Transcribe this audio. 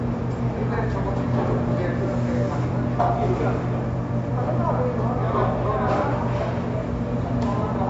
(no speech)